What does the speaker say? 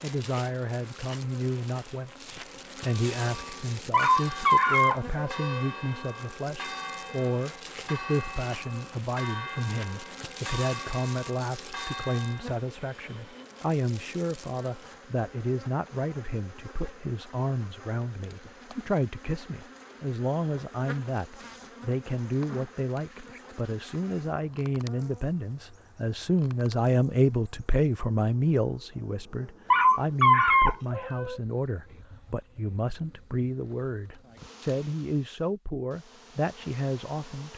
A desire had come he knew not whence, and he asked himself if it were a passing weakness of the flesh, or if this passion abided in him, if it had come at last to claim satisfaction. "I am sure, father, that it is not right of him to put his arms round me. He tried to kiss me. As long as I'm that, they can do what they like. But as soon as I gain an independence, as soon as I am able to pay for my meals," he whispered, "I mean to put my house in order. But you mustn't breathe a word." Said he is so poor that she has often